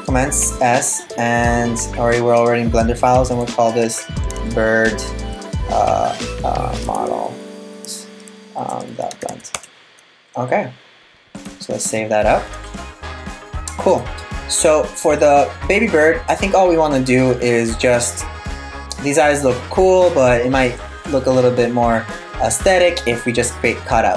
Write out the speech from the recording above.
Commands S, and we're already in Blender files, and we'll call this bird model .blend. Okay, so let's save that up. Cool. So for the baby bird, I think all we want to do is just, these eyes look cool, but it might look a little bit more aesthetic if we just create cutouts.